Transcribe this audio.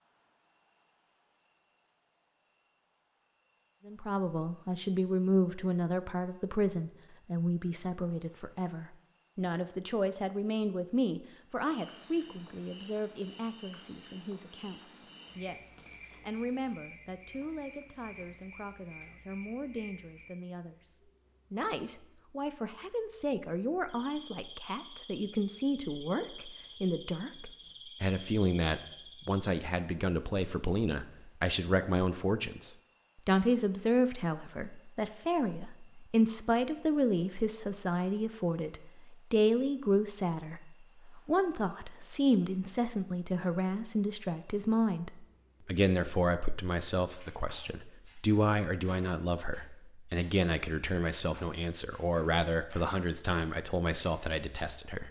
Then probable I should be removed to another part of the prison, and we be separated for ever. None of the choice had remained with me, for I had frequently observed inaccuracies in his accounts. Yes, and remember that 2-legged tigers and crocodiles are more dangerous than the others. Knight, why for heaven's sake are your eyes like cats that you can see to work in the dark? I had a feeling that once I had begun to play for Polina, I should wreck my own fortunes. Dantes observed, however, that Faria, in spite of the relief his society afforded, daily grew sadder. One thought seemed incessantly to harass and distract his mind. Again, therefore, I put to myself the question, do I or do I not love her? And again I could return myself no answer, or rather, for the 100th time, I told myself that I detested her.